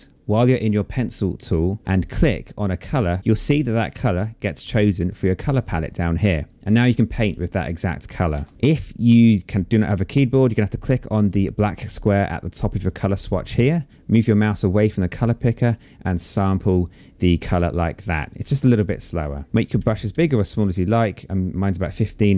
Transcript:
while you're in your pencil tool and click on a color, you'll see that that color gets chosen for your color palette down here. And now you can paint with that exact color. If you do not have a keyboard, you're gonna have to click on the black square at the top of your color swatch here, move your mouse away from the color picker and sample the color like that. It's just a little bit slower. Make your brush as big or as small as you like. Mine's about 15